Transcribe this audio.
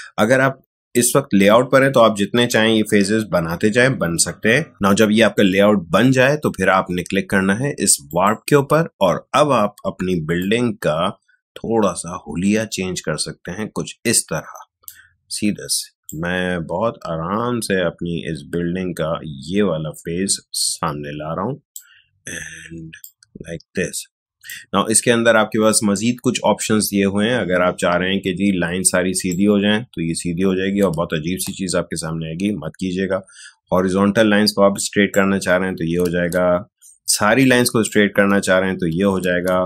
अगर आप इस वक्त लेआउट पर है तो आप जितने चाहें ये फेजेस बनाते जाएं, बन सकते हैं। नाउ जब ये आपका लेआउट बन जाए तो फिर आपने क्लिक करना है इस वार्प के ऊपर और अब आप अपनी बिल्डिंग का थोड़ा सा हुलिया चेंज कर सकते हैं कुछ इस तरह। सीधा से मैं बहुत आराम से अपनी इस बिल्डिंग का ये वाला फेज सामने ला रहा हूं एंड लाइक दिस। नाउ इसके अंदर आपके पास मजीद कुछ ऑप्शंस दिए हुए हैं। अगर आप चाह रहे हैं कि जी लाइन सारी सीधी हो जाए तो ये सीधी हो जाएगी और बहुत अजीब सी चीज आपके सामने आएगी, मत कीजिएगा। हॉरिजॉन्टल लाइंस को आप स्ट्रेट करना चाह रहे हैं तो ये हो जाएगा, सारी लाइंस को स्ट्रेट करना चाह रहे हैं तो ये हो जाएगा।